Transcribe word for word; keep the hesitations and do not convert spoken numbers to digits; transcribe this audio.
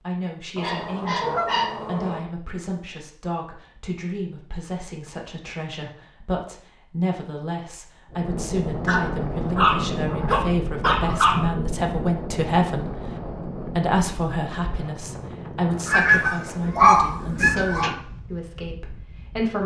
I know she is an angel, and I am a presumptuous dog to dream of possessing such a treasure, but, nevertheless, I would sooner die than relinquish her in favour of the best man that ever went to heaven. And as for her happiness, I would sacrifice my body and soul to escape. And for